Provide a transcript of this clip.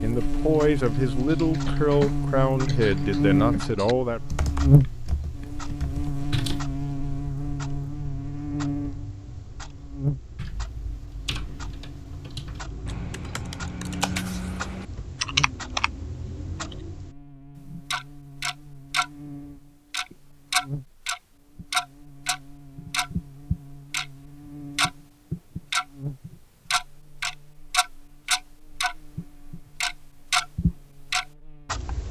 In the poise of his little curl-crowned head, did there not sit all that...